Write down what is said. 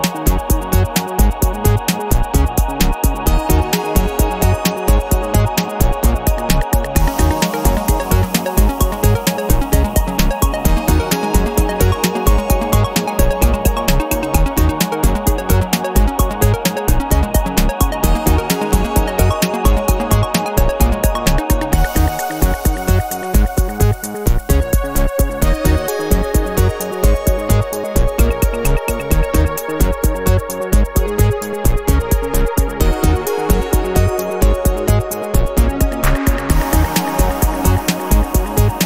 (no speech)